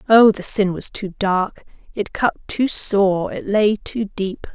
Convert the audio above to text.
Oh, the sin was too dark, it cut too sore, it lay too deep.